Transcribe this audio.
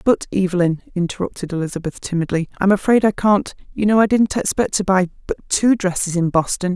"But, Evelyn," interrupted Elizabeth timidly, "I'm afraid I can't. You know, I didn't expect to buy but 2 dresses in Boston.